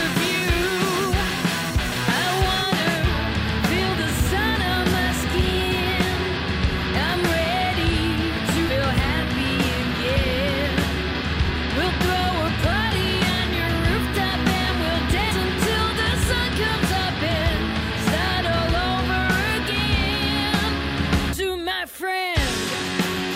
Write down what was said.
(no speech)